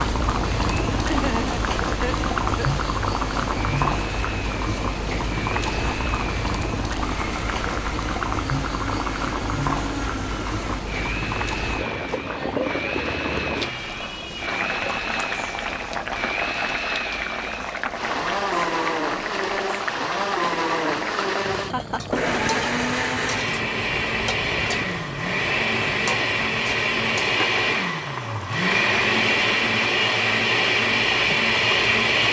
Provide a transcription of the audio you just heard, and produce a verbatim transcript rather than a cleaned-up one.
(no speech)